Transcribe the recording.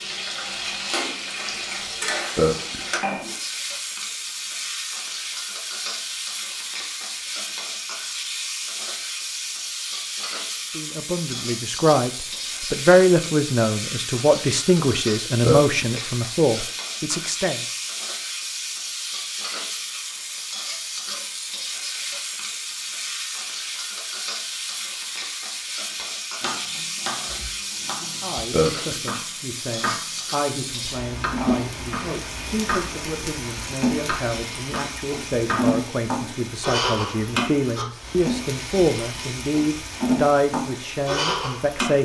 Been abundantly described, but very little is known as to what distinguishes an emotion from a thought, its extent. I suffer, you say, I who complain, I who hope. Two principal opinions may be upheld in the actual state of our acquaintance with the psychology of the feelings. Yes, in former, indeed, died with shame and vexation.